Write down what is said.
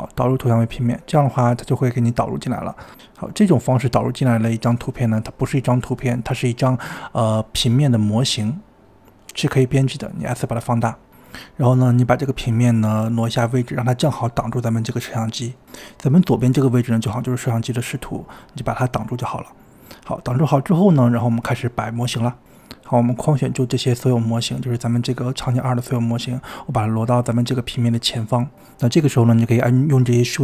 导入图像为平面，这样的话它就会给你导入进来了。好，这种方式导入进来的一张图片呢，它不是一张图片，它是一张平面的模型，是可以编辑的。你 S 把它放大，然后呢，你把这个平面呢挪一下位置，让它正好挡住咱们这个摄像机。咱们左边这个位置呢，就好像就是摄像机的视图，你就把它挡住就好了。好，挡住好之后呢，然后我们开始摆模型了。好，我们框选就这些所有模型，就是咱们这个场景2的所有模型，我把它挪到咱们这个平面的前方。那这个时候呢，你可以用这些